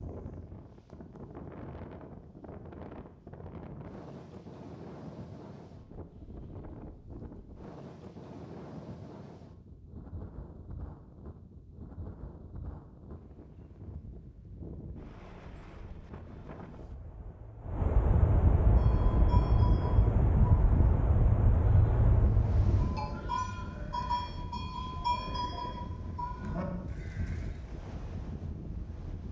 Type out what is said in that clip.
(no speech)